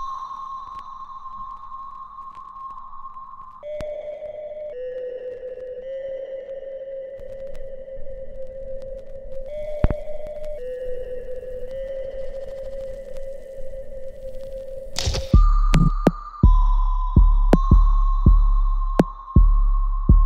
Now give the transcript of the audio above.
(no speech)